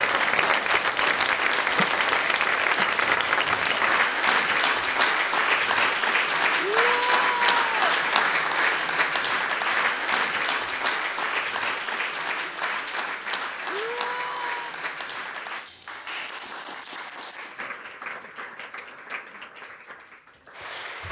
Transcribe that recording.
(no speech)